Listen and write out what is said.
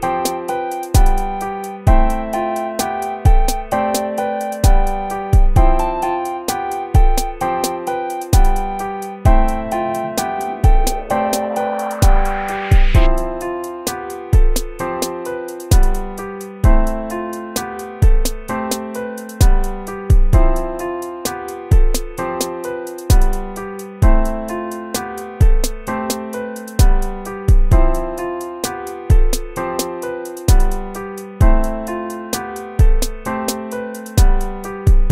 (no speech)